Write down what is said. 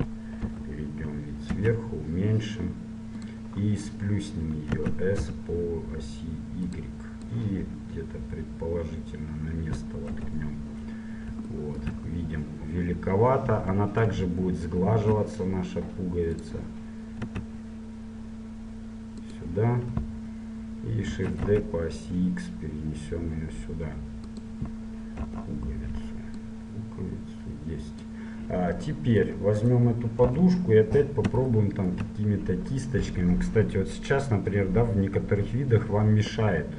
Перейдем вид сверху, уменьшим и сплюснем ее S по оси Y. И где-то предположительно на место воткнем. Вот, видим, великовато. Она также будет сглаживаться, наша пуговица. Сюда. И Shift-D по оси X перенесем ее сюда. Пуговицу есть. А теперь возьмем эту подушку и опять попробуем там какими-то кисточками. Кстати, вот сейчас, например, да, в некоторых видах вам мешает